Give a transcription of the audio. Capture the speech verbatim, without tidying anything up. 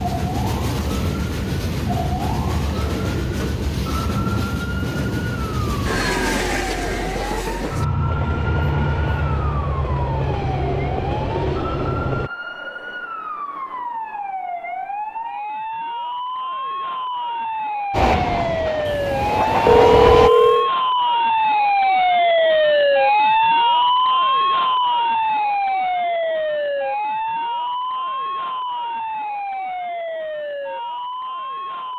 (no speech)